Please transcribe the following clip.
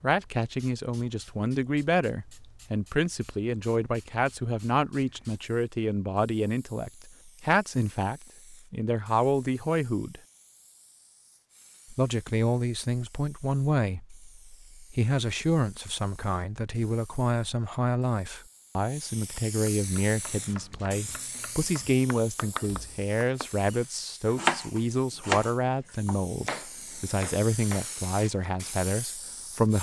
Rat catching is only just 1 degree better, and principally enjoyed by cats who have not reached maturity in body and intellect. Cats, in fact, in their howl-de-hoy-hood. Logically, all these things point one way. He has assurance of some kind that he will acquire some higher life. Lies in the category of mere kitten's play. Pussy's game list includes hares, rabbits, stoats, weasels, water rats, and moles, besides everything that flies or has feathers, from the